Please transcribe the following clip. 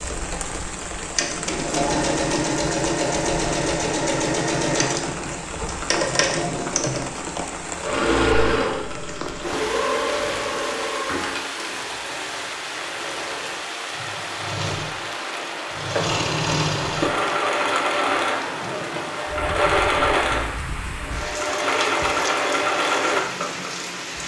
(no speech)